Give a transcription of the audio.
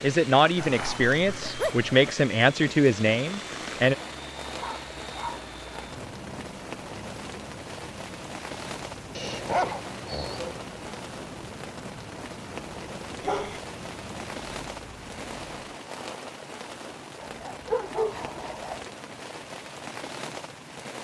Is it not even experience, which makes him answer to his name? And